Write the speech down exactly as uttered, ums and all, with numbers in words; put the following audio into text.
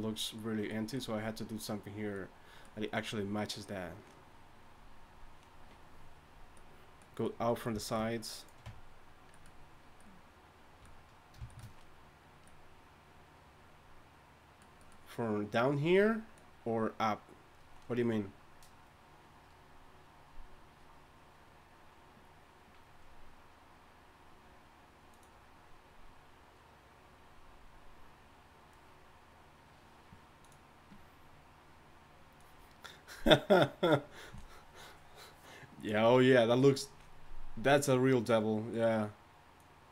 looks really empty, so I had to do something here that it actually matches that. Go out from the sides. From down here or up? What do you mean? Yeah, oh yeah, that looks, that's a real devil, yeah.